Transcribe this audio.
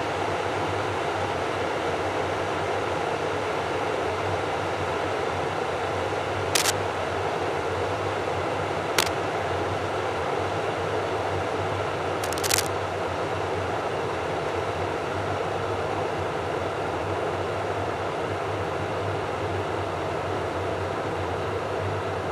(no speech)